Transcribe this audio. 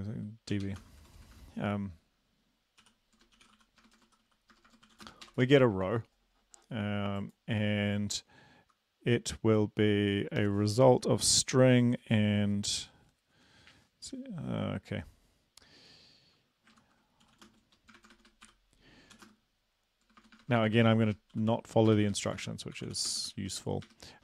DB. We get a row, and it will be a result of string and okay. Now again, I'm going to not follow the instructions, which is useful.